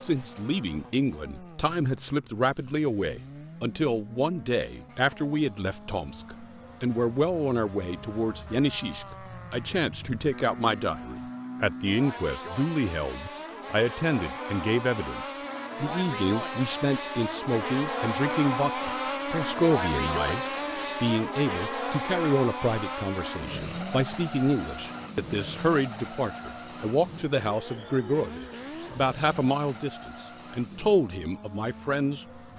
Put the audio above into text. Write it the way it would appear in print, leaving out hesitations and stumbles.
Since leaving England, time had slipped rapidly away until one day after we had left Tomsk and were well on our way towards Yeniseysk, I chanced to take out my diary. At the inquest duly held, I attended and gave evidence. The evening we spent in smoking and drinking vodka, Prascovian way, being able to carry on a private conversation by speaking English. At this hurried departure, I walked to the house of Grigorovich, about half a mile distance, and told him of my friend's